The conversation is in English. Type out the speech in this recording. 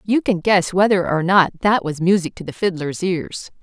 You can guess whether or not that was music to the fiddler's ears.